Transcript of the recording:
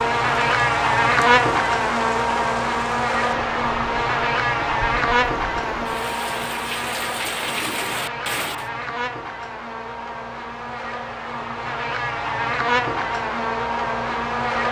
(no speech)